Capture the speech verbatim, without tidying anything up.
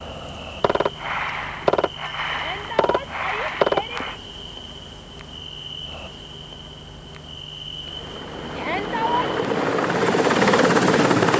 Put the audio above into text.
Yan tawag.